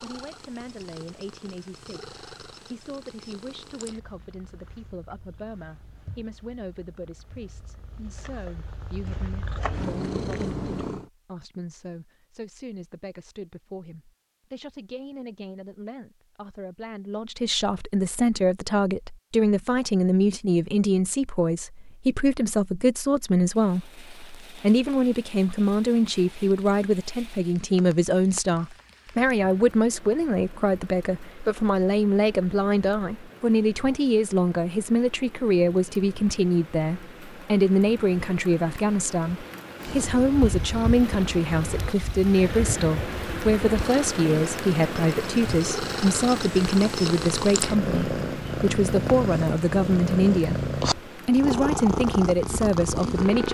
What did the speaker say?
When he went to Mandalay in 1886, he saw that if he wished to win the confidence of the people of Upper Burma, he must win over the Buddhist priests. And so, you have met? Asked Monceux, so soon as the beggar stood before him. They shot again and again, and at length Arthur à Bland lodged his shaft in the centre of the target. During the fighting and the mutiny of Indian sepoys, he proved himself a good swordsman as well. And even when he became commander-in-chief, he would ride with a tent-pegging team of his own staff. "Marry, I would most willingly," cried the beggar, "but for my lame leg and blind eye." For nearly 20 years longer, his military career was to be continued there, and in the neighbouring country of Afghanistan. His home was a charming country house at Clifton near Bristol, where for the first years he had private tutors. Himself had been connected with this great company, which was the forerunner of the government in India. And he was right in thinking that its service offered many